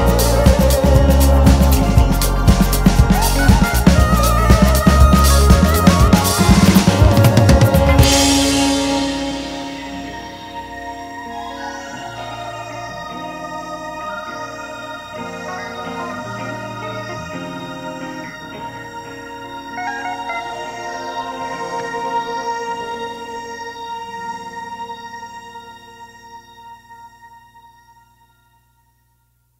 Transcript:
(no speech)